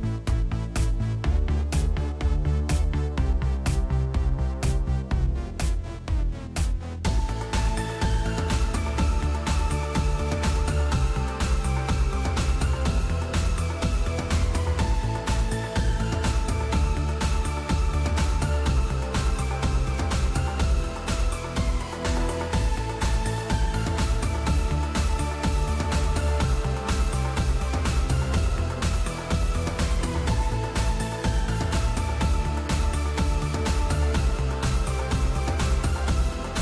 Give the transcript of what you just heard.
(no speech)